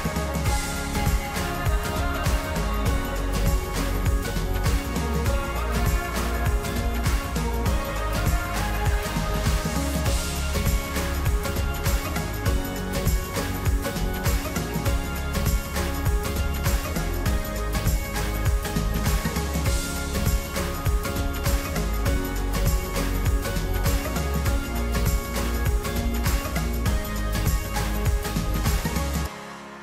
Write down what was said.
(no speech)